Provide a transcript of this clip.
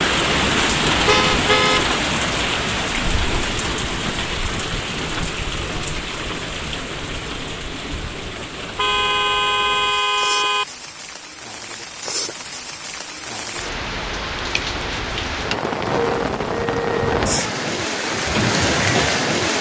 (no speech)